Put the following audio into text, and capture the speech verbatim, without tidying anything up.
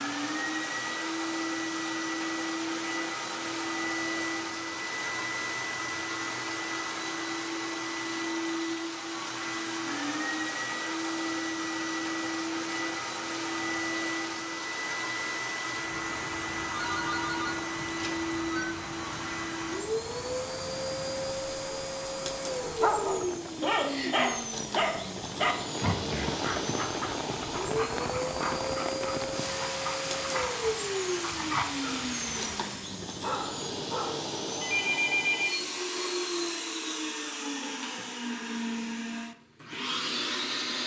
(no speech)